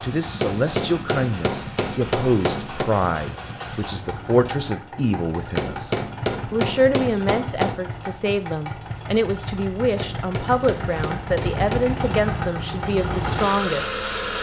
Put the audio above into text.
To this celestial kindness he opposed pride, which is the fortress of evil within us. There were sure to be immense efforts to save them, and it was to be wished on public grounds that the evidence against them should be of the strongest,